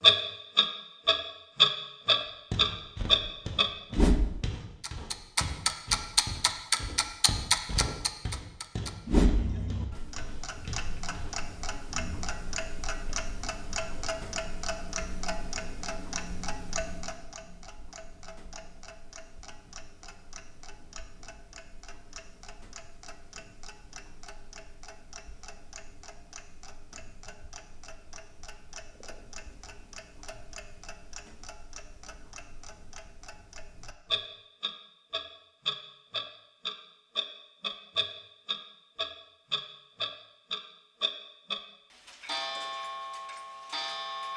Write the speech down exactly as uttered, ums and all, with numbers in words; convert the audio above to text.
(no speech)